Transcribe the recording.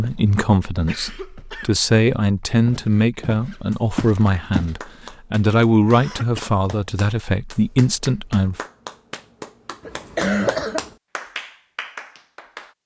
in confidence, to say I intend to make her an offer of my hand, and that I will write to her father to that effect the instant I am